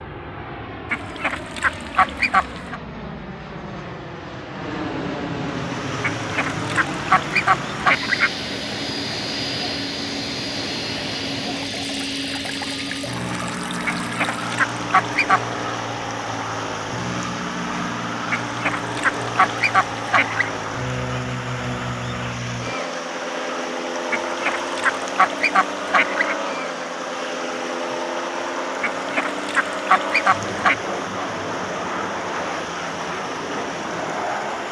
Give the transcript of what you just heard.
(no speech)